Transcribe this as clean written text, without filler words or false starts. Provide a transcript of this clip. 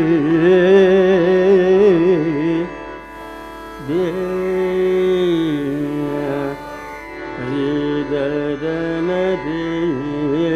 (no speech)